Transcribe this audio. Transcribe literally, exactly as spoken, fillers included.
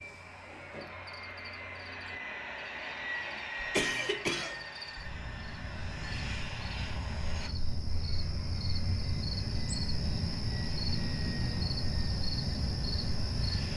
(no speech)